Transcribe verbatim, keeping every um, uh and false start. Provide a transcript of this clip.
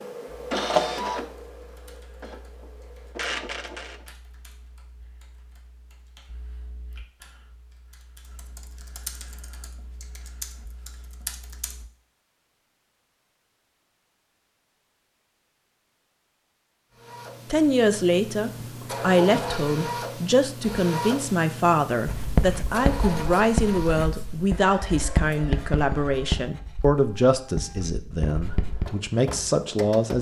Ten years later, I left home just to convince my father that I could rise in the world without his kindly collaboration. What sort of justice is it, then, which makes such laws as